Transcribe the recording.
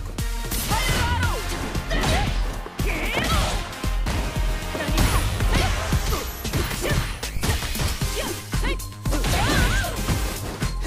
(no speech)